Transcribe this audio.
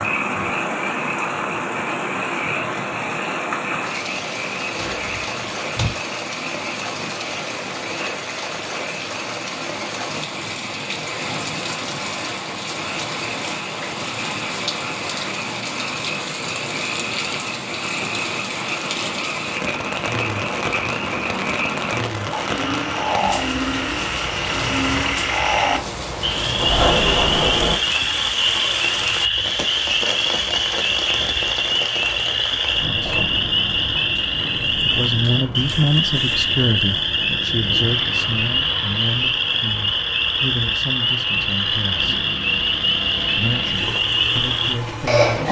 It was in one of these moments of obscurity that she observed the small and normal form moving at some distance on the grass. Nancy,